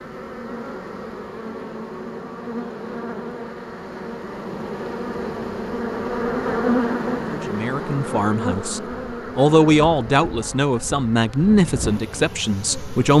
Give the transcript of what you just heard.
American farmhouse. Although we all doubtless know of some magnificent exceptions, which only